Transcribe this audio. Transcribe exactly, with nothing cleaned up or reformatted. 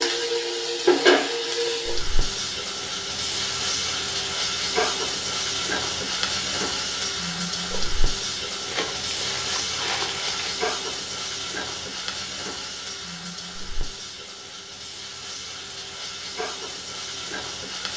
(no speech)